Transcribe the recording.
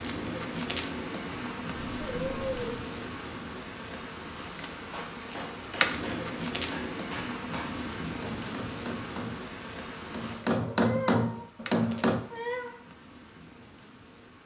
(no speech)